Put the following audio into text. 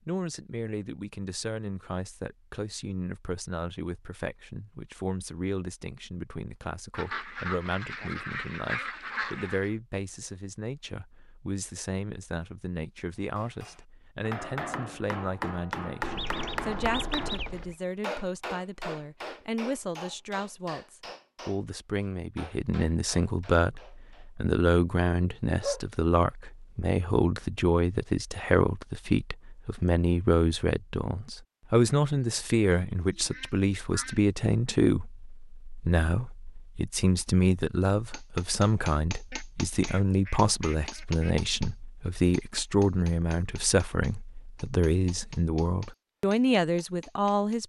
Nor is it merely that we can discern in Christ that close union of personality with perfection, which forms the real distinction between the classical and romantic movement in life, but the very basis of his nature was the same as that of the nature of the artist, an intense and flame-like imagination. So Jasper took the deserted post by the pillar and whistled the Strauss waltz. All the spring may be hidden in the single bud, and the low-ground nest of the lark may hold the joy that is to herald the feet of many rose-red dawns. I was not in the sphere in which such belief was to be attained to. Now, it seems to me that love of some kind is the only possible explanation of the extraordinary amount of suffering that there is in the world. Join the others with all his